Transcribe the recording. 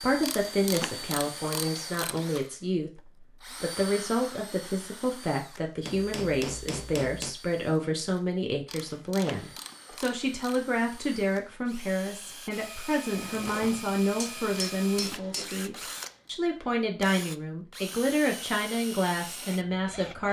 Part of the thinness of California is not only its youth, but the result of the physical fact that the human race is there spread over so many acres of land. So she telegraphed to Derek from Paris, and at present her mind saw no further than Wimpole Street. Richly appointed dining room, a glitter of china and glass, and a massive